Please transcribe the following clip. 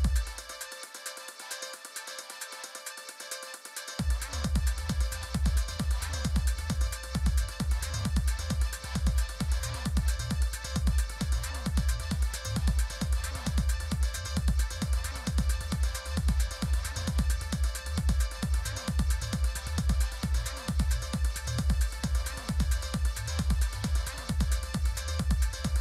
(no speech)